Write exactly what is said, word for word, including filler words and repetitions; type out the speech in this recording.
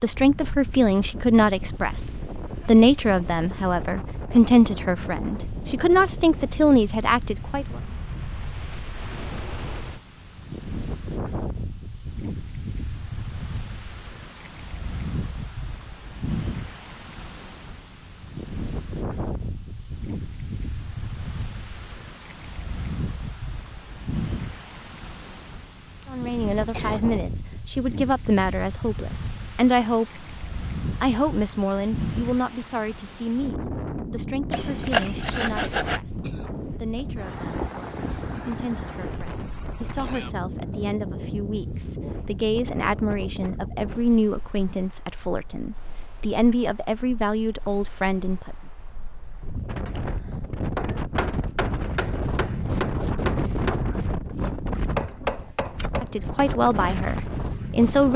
The strength of her feelings she could not express. The nature of them, however, contented her friend. She could not think the Tilneys had acted quite well. On raining another five minutes, she would give up the matter as hopeless. And I hope, I hope, Miss Moreland, you will not be sorry to see me. The strength of her feelings she could not express. The nature of them, however, contented her friend. She saw herself at the end of a few weeks, the gaze and admiration of every new acquaintance at Fullerton, the envy of every valued old friend in Putney. Acted quite well by her. In so